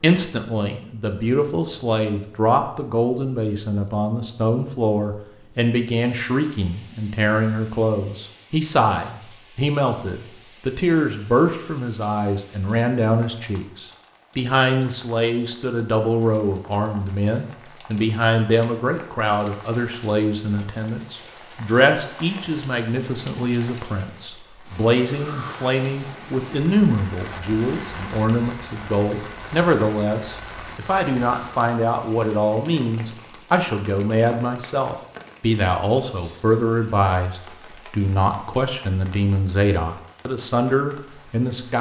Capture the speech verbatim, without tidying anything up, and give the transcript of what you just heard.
Instantly the beautiful slave dropped the golden basin upon the stone floor and began shrieking and tearing her clothes. He sighed. He melted. The tears burst from his eyes and ran down his cheeks. Behind the slave stood a double row of armed men, and behind them a great crowd of other slaves and attendants, dressed each as magnificently as a prince, blazing and flaming with innumerable jewels and ornaments of gold. Nevertheless, if I do not find out what it all means, I shall go mad myself. Be thou also further advised, do not question the demon Zadok. Put asunder in the sky